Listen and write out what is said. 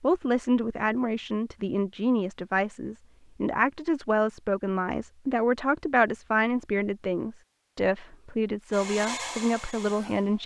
Both listened with admiration to the ingenious devices, and acted as well as spoken lies that were talked about as fine and spirited things. "Diff," pleaded Sylvia, giving up her little hand and